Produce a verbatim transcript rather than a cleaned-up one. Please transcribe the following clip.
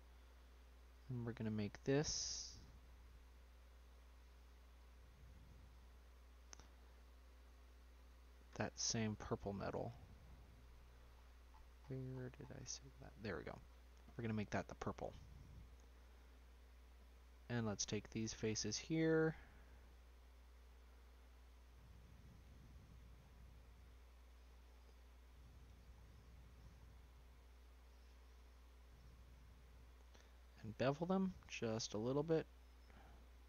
And we're going to make this that same purple metal. Where did I save that? There we go. We're going to make that the purple. And let's take these faces here. And bevel them just a little bit.